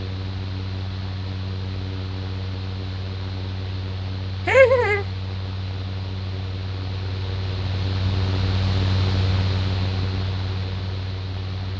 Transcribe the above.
(no speech)